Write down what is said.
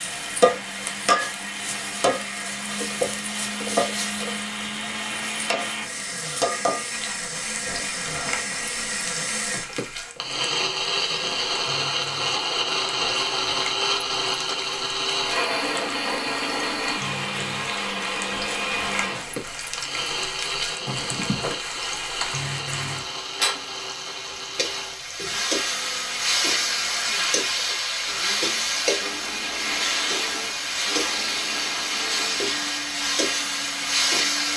(no speech)